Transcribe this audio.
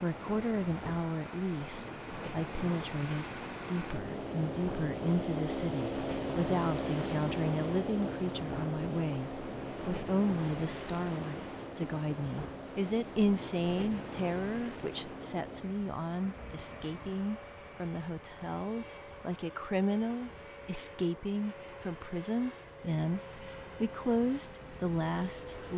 For a quarter of an hour at least I penetrated deeper and deeper into the city without encountering a living creature on my way, with only the starlight to guide me. Is it insane terror which sets me on escaping from the hotel like a criminal escaping from prison? Then we closed the last